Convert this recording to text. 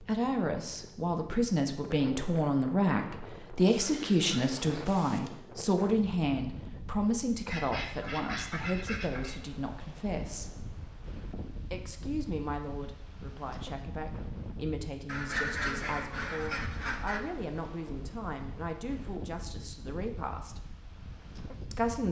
At Arras, while the prisoners were being torn on the rack, the executioner stood by, sword in hand, promising to cut off at once the heads of those who did not confess. "Excuse me, my lord," replied Schacabac, imitating his gestures as before. "I really am not losing time, and I do full justice to the repast." Discussing